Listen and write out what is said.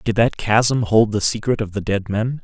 Did that chasm hold the secret of the dead men?